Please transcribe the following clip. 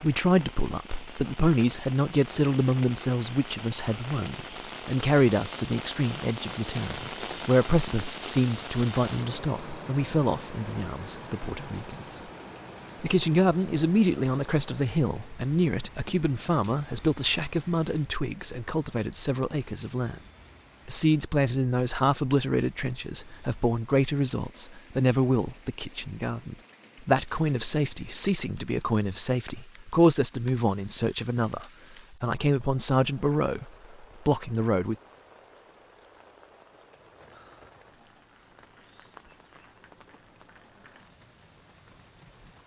We tried to pull up, but the ponies had not yet settled among themselves which of us had won, and carried us to the extreme edge of the town, where a precipice seemed to invite them to stop, and we fell off into the arms of the Porto Ricans. The kitchen garden is immediately on the crest of the hill, and near it a Cuban farmer has built a shack of mud and twigs and cultivated several acres of land. The seeds planted in those half-obliterated trenches have borne greater results than ever will the kitchen garden. That coign of safety, ceasing to be a coign of safety, caused us to move on in search of another, and I came upon Sergeant Barreau, blocking the road with...